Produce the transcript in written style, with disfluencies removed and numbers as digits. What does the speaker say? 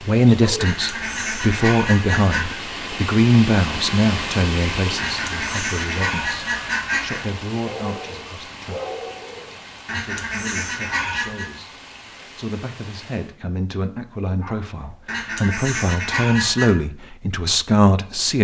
Way in the distance, before and behind, the green boughs now turn their faces to a coppery redness, shot their broad arches across the trunk, until the familiar touch of shoulders, saw the back of his head come into an aquiline profile, and the profile turned slowly into a scarred,